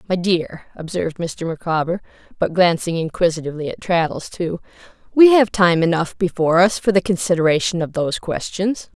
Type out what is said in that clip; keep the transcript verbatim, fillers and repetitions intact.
"My dear," observed Mister Micawber, but glancing inquisitively at Traddles too, "we have time enough before us for the consideration of those questions.